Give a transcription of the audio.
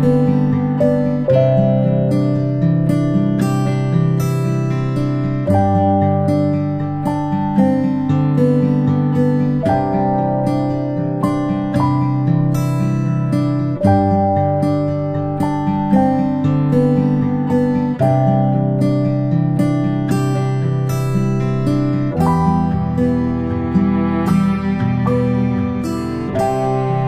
(no speech)